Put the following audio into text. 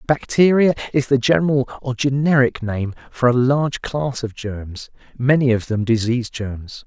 Bacteria is the general or generic name for a large class of germs, many of them disease germs.